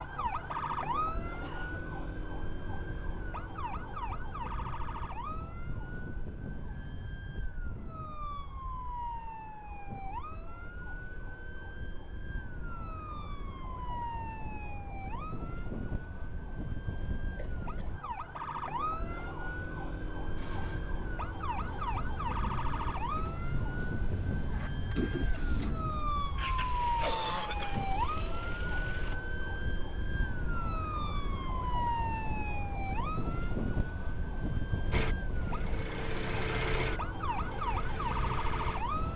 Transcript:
(no speech)